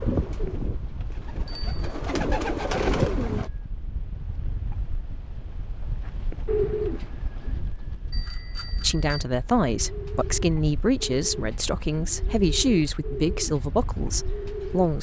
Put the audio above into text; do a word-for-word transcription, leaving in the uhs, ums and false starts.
Down to their thighs, buckskin knee breeches, red stockings, heavy shoes with big silver buckles, long